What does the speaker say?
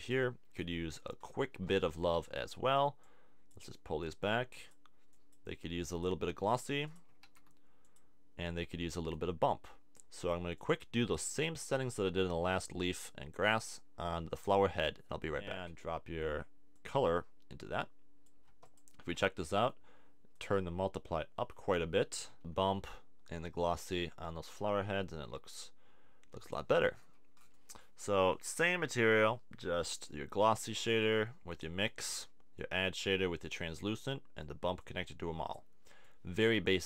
here. Could use a quick bit of love as well. Let's just pull this back. They could use a little bit of glossy, and they could use a little bit of bump. So I'm going to quick do those same settings that I did in the last leaf and grass on the flower head. I'll be right back. And drop your color into that. If we check this out, turn the multiply up quite a bit, bump and the glossy on those flower heads, and it looks a lot better. So same material, just your glossy shader with your mix, your add shader with your translucent, and the bump connected to them all. Very basic.